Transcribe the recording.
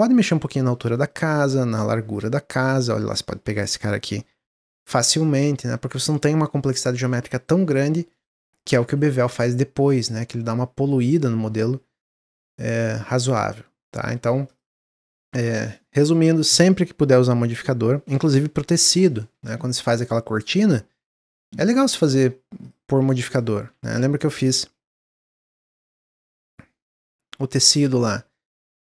Pode mexer um pouquinho na altura da casa, na largura da casa. Olha lá, você pode pegar esse cara aqui facilmente, né? Porque você não tem uma complexidade geométrica tão grande, que é o que o Bevel faz depois, né? Que ele dá uma poluída no modelo razoável, tá? Então, resumindo, sempre que puder usar modificador, inclusive pro tecido, né? Quando se faz aquela cortina, é legal se fazer por modificador, né? Lembra que eu fiz o tecido lá